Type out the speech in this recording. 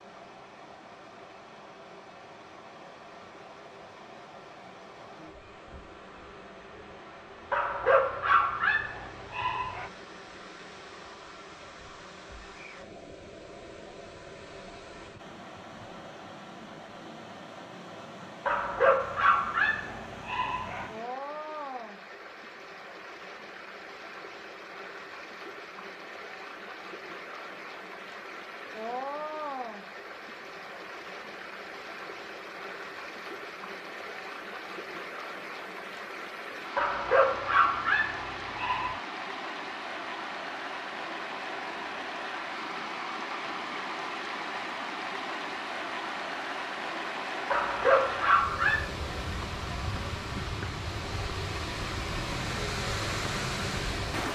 (no speech)